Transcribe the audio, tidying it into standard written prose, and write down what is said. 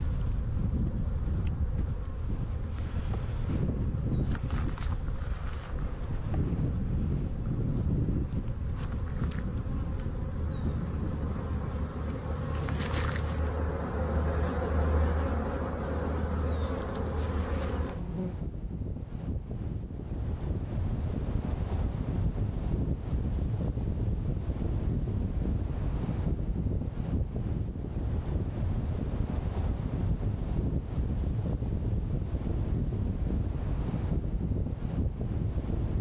(no speech)